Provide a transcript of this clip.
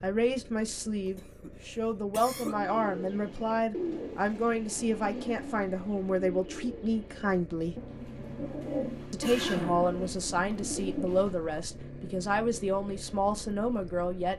I raised my sleeve, showed the wealth on my arm, and replied, I'm going to see if I can't find a home where they will treat me kindly. Visitation hall and was assigned a seat below the rest, because I was the only small Sonoma girl yet